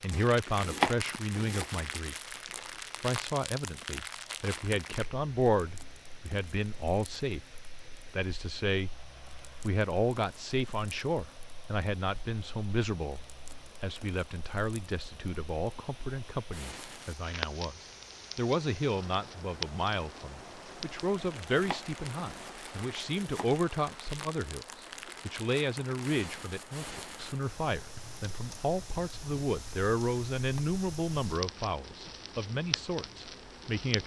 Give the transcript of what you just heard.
and here I found a fresh renewing of my grief. For I saw evidently that if we had kept on board, we had been all safe. That is to say, we had all got safe on shore, and I had not been so miserable as to be left entirely destitute of all comfort and company as I now was. There was a hill not above a mile from it, which rose up very steep and high, and which seemed to overtop some other hills, which lay as in a ridge from it northward. Sooner fire than from all parts of the wood there arose an innumerable number of fowls, of many sorts, making a